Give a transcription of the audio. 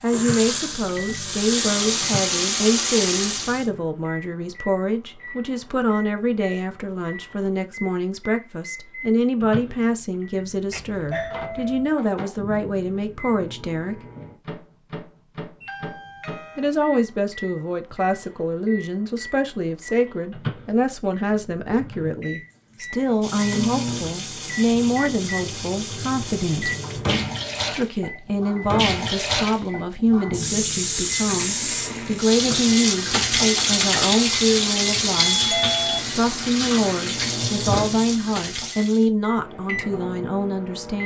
As you may suppose, Jane grows haggard and thin in spite of old Margery's porridge, which is put on every day after lunch for the next morning's breakfast, and anybody passing gives it a stir. Did you know that was the right way to make porridge, Derek? It is always best to avoid classical allusions, especially if sacred, unless one has them accurately. Still, I am hopeful, nay, more than hopeful, confident. Intricate and involved this problem of human existence becomes, the greater the need to take as our own clear rule of life, trust in the Lord with all thine heart, and lean not unto thine own understanding.